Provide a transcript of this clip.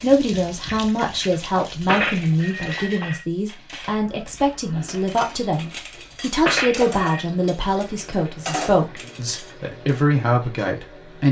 Nobody knows how much he has helped Malcolm and me by giving us these and expecting us to live up to them. He touched a little badge on the lapel of his coat as he spoke. At every harbour gate.